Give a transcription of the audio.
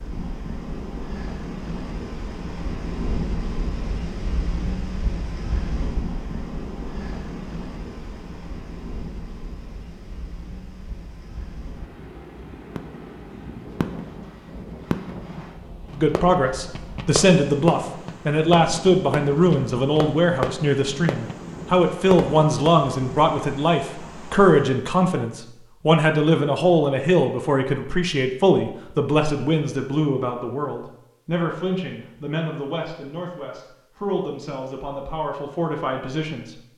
Good progress. Descended the bluff, and at last stood behind the ruins of an old warehouse near the stream. How it filled one's lungs and brought with it life, courage, and confidence. One had to live in a hole in a hill before he could appreciate fully the blessed winds that blew about the world. Never flinching, the men of the west and northwest hurled themselves upon the powerful fortified positions.